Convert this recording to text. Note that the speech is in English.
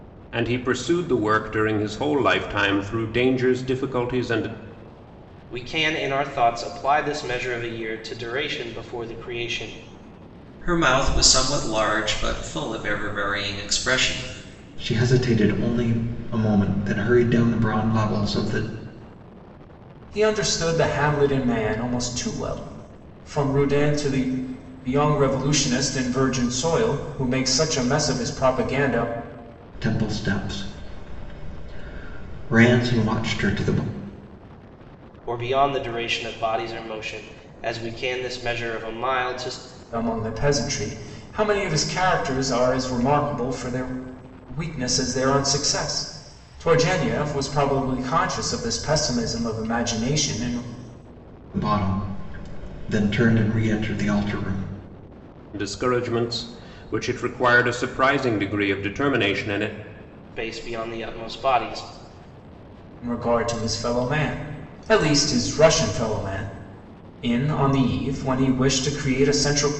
and he pursued the work during his whole lifetime through dangers, difficulties, and... We can, in our thoughts, apply this measure of a year to duration before the creation. Her mouth was somewhat large, but full of ever-varying expression. She hesitated only a moment, then hurried down the broad levels of the... He understood the Hamlet in man almost too well. From Rudin to the young revolutionist in virgin soil, who makes such a mess of his propaganda. Temple steps. Ransom watched her to the... Or beyond the duration of bodies or motion, as we can this measure of a mile to... Among the peasantry, how many of his characters are as remarkable for their weakness as their own success? Turgenev was probably conscious of this pessimism of imagination and... Bottom, then turned and re-entered the altar room. Discouragements, which it required a surprising degree of determination in it. Based beyond the utmost bodies. In regard to his fellow man, at least his Russian fellow man. On the eve, when he wished to create a central